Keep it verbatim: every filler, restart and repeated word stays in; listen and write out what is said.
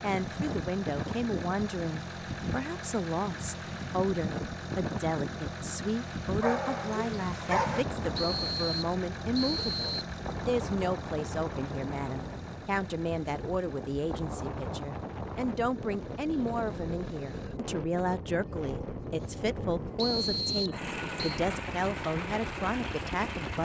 and through the window came a wandering, perhaps a lost, odor, a delicate, sweet odor of lilac that fixed the broker for a moment immovable. "There's no place open here, madam. Countermand that order with the agency picture, and don't bring any more of 'em in here." To reel out jerkily its fitful coils of tape, the desk telephone had a chronic attack of